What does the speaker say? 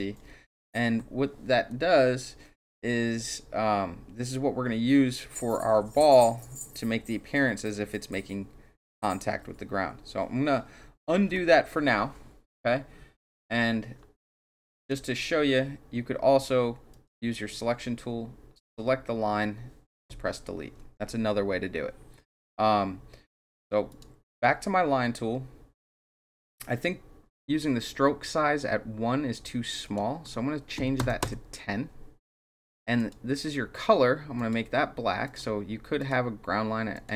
And what that does is this is what we're going to use for our ball to make the appearance as if it's making contact with the ground. So I'm going to undo that for now, okay? And just to show you, you could also use your selection tool, select the line, just press delete. That's another way to do it. So back to my line tool. I think using the stroke size at 1 is too small, so I'm going to change that to 10. And this is your color. I'm going to make that black, so you could have a ground line at